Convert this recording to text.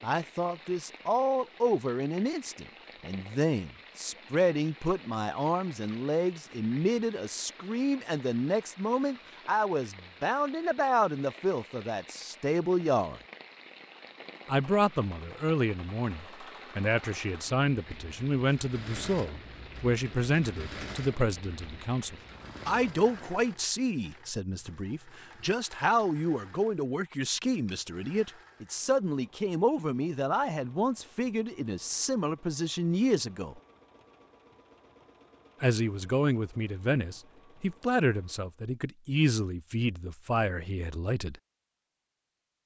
I thought this all over in an instant, and then, spreading put my arms and legs, emitted a scream, and the next moment I was bounding about in the filth of that stable yard. I brought the mother early in the morning, and after she had signed the petition, we went to the Bousseau, where she presented it to the president of the council. "I don't quite see," said Mr. Brief, "just how you are going to work your scheme, Mr. Idiot." It suddenly came over me that I had once figured in a similar position years ago. As he was going with me to Venice, he flattered himself that he could easily feed the fire he had lighted.